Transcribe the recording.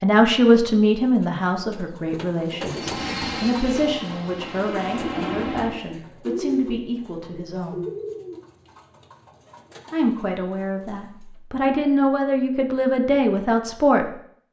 And now she was to meet him in the house of her great relations, in a position in which her rank and her fashion would seem to be equal to his own. "I am quite aware of that. But I didn't know whether you could live a day without sport."